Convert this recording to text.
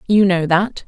You know that.